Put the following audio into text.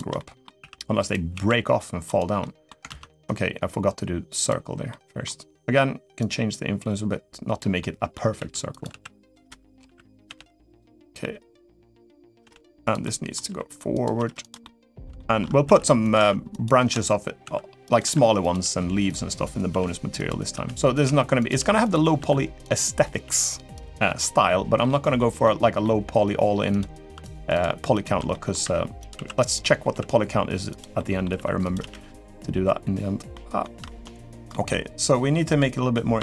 grow up. Unless they break off and fall down. Okay, I forgot to do circle there first. Again, can change the influence a bit, not to make it a perfect circle. Okay. And this needs to go forward. And we'll put some branches off it, like smaller ones and leaves and stuff in the bonus material this time. So this is not going to be, it's going to have the low poly aesthetics style, but I'm not going to go for like a low poly all-in poly count look, because let's check what the poly count is at the end if I remember to do that in the end. Okay, so we need to make it a little bit more